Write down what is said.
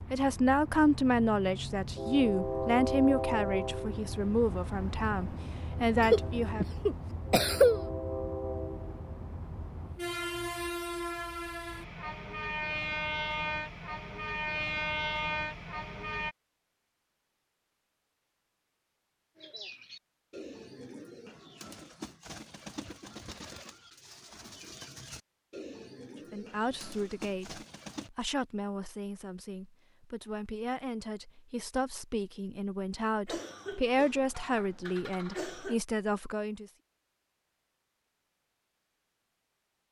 It has now come to my knowledge that you lent him your carriage for his removal from town, and that you have... and out through the gate. A short man was saying something, but when Pierre entered, he stopped speaking and went out. Pierre dressed hurriedly and, instead of going to see